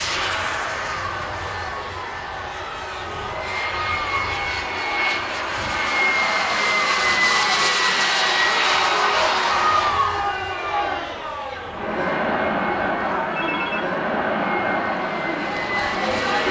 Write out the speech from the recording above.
(no speech)